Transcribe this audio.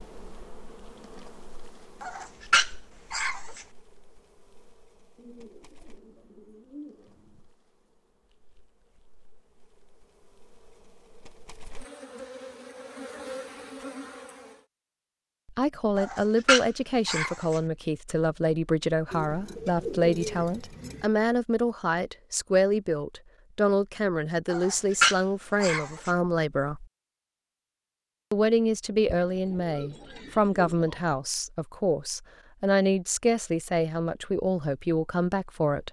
I call it a liberal education for Colin McKeith to love Lady Bridget O'Hara, laughed Lady Talent. A man of middle height, squarely built, Donald Cameron had the loosely slung frame of a farm labourer. The wedding is to be early in May, from Government House, of course, and I need scarcely say how much we all hope you will come back for it.